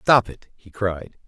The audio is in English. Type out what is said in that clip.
"Stop it!" he cried.